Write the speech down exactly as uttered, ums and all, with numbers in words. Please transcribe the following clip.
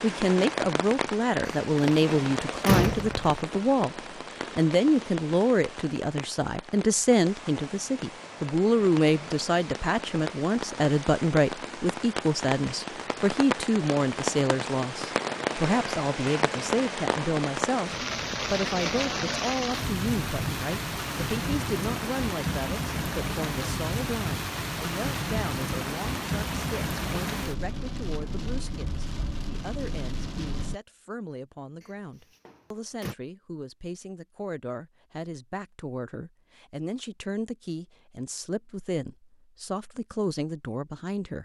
We can make a rope ladder that will enable you to climb to the top of the wall, and then you can lower it to the other side and descend into the city. The Boolaroo may decide to patch him at once, added Button-Bright, with equal sadness, for he too mourned the sailor's loss. Perhaps I'll be able to save Captain Bill myself, but if I don't, it's all up to you, Button-Bright. The Pinkies did not run like rabbits, but formed a solid line, and knelt down with their long, sharp sticks pointed directly toward the Blueskins, the other ends being set firmly upon the ground. The sentry, who was pacing the corridor, had his back toward her, and then she turned the key and slipped within, softly closing the door behind her.